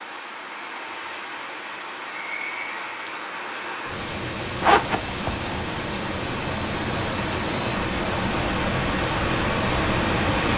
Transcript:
(no speech)